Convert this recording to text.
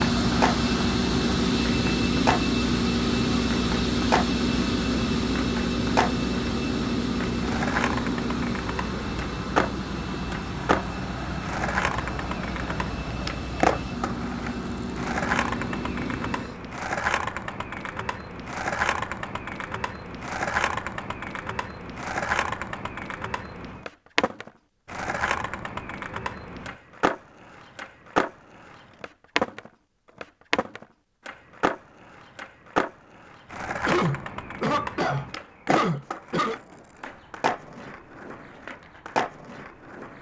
(no speech)